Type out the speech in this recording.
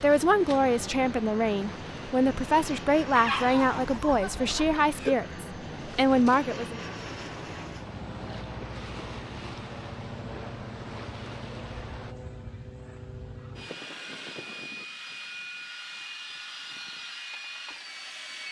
There was one glorious tramp in the rain, when the professor's great laugh rang out like a boy's for sheer high spirits, and when Margaret was...